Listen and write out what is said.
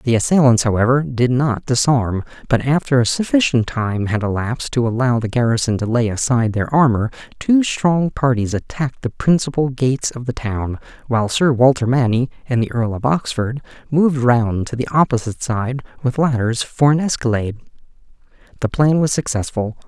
The assailants, however, did not disarm, but after sufficient time had elapsed to allow the garrison to lay aside their armor, 2 strong parties attacked the principal gates of the town, while Sir Walter Manny and the Earl of Oxford moved round to the opposite side with ladders for an escalade. The plan was successful.